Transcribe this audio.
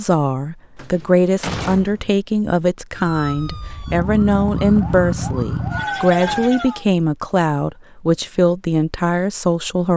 Bazaar, the greatest undertaking of its kind ever known in Bursley, gradually became a cloud which filled the entire social